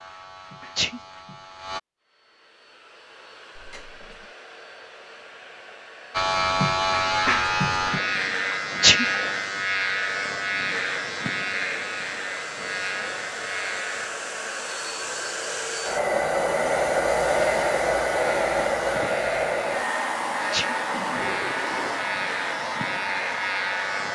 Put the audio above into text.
(no speech)